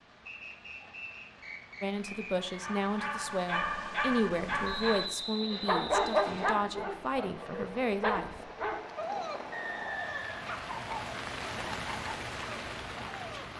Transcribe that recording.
Ran into the bushes, now into the swale, anywhere to avoid the swarming bees, ducking, dodging, fighting for her very life.